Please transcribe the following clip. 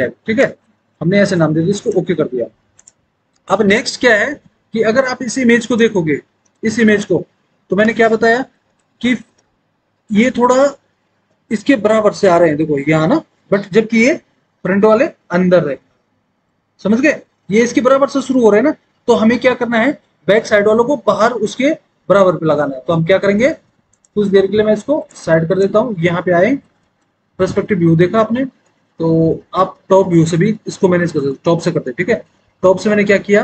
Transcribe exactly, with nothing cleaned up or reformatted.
ठीक है, हमने ऐसे नाम दे दिया, इसको ओके कर दिया। अब नेक्स्ट क्या है कि अगर आप इस इमेज को देखोगे, इस इमेज को, तो मैंने क्या बताया कि ये थोड़ा इसके बराबर से आ रहे हैं, देखो यहाँ ना, बट जबकि ये फ्रंट वाले अंदर है, समझ गए, ये इसके बराबर से शुरू हो रहे हैं ना, तो हमें क्या करना है, बैक साइड वालों को बाहर उसके बराबर पे लगाना है। तो हम क्या करेंगे, कुछ देर के लिए मैं इसको साइड कर देता हूं। यहाँ पे आए, पर्सपेक्टिव व्यू देखा आपने, तो आप टॉप व्यू से भी इसको मैनेज कर सकते, टॉप से करते, ठीक है। टॉप से मैंने क्या किया,